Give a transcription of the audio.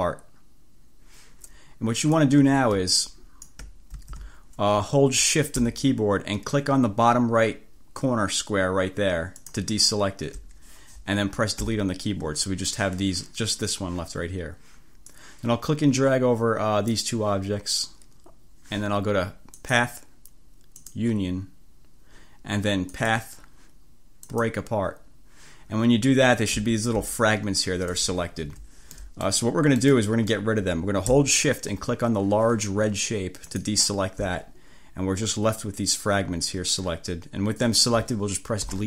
part. And what you want to do now is hold Shift on the keyboard and click on the bottom right corner square right there to deselect it, and then press delete on the keyboard, so we just have just this one left right here. And I'll click and drag over these two objects, and then I'll go to Path, Union, and then Path, Break Apart. And when you do that, there should be these little fragments here that are selected. So what we're going to do is we're going to get rid of them. We're going to hold Shift and click on the large red shape to deselect that, and we're just left with these fragments here selected. And with them selected, we'll just press delete